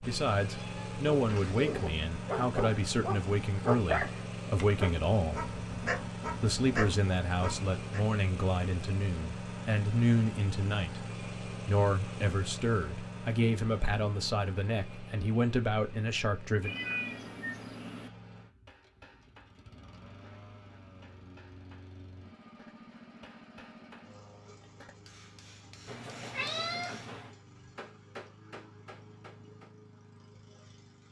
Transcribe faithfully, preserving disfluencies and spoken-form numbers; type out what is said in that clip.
Besides, no one would wake me, and how could I be certain of waking early, of waking at all? The sleepers in that house let morning glide into noon, and noon into night, nor ever stirred. I gave him a pat on the side of the neck, and he went about in a sharp-driven...